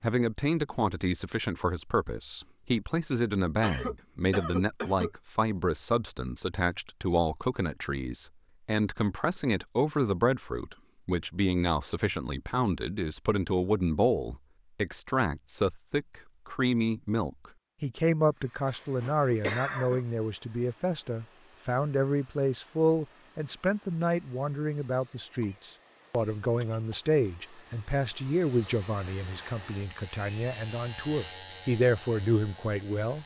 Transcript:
Having obtained a quantity sufficient for his purpose, he places it in a bag made of the net-like fibrous substance attached to all coconut trees, and compressing it over the breadfruit, which being now sufficiently pounded is put into a wooden bowl, extracts a thick creamy milk. He came up to Castellinaria not knowing there was to be a festa, found every place full, and spent the night wandering about the streets. Thought of going on the stage, and passed a year with Giovanni and his company in Catania and on tour. He therefore knew him quite well,